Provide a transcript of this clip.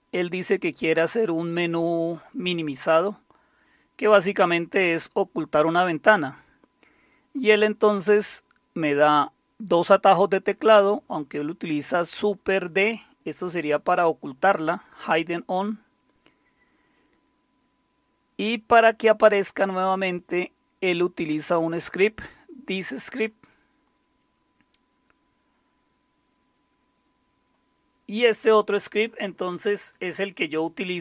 Él dice que quiere hacer un menú minimizado, que básicamente es ocultar una ventana. Y él entonces me da 2 atajos de teclado, aunque él utiliza Super D. Esto sería para ocultarla, Hidden On. Y para que aparezca nuevamente, él utiliza un script, this script. Y este otro script entonces es el que yo utilizo